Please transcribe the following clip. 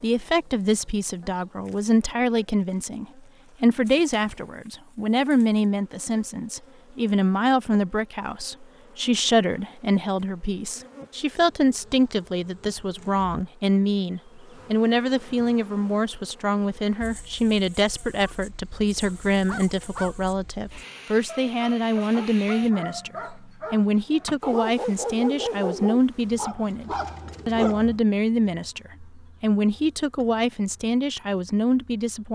The effect of this piece of doggerel was entirely convincing, and for days afterwards, whenever Minnie meant The Simpsons, even a mile from the brick house, she shuddered and held her peace. She felt instinctively that this was wrong and mean, and whenever the feeling of remorse was strong within her, she made a desperate effort to please her grim and difficult relative. First they had it I wanted to marry the minister, and when he took a wife in Standish, I was known to be disappointed. That I wanted to marry the minister, and when he took a wife in Standish, I was known to be disappointed.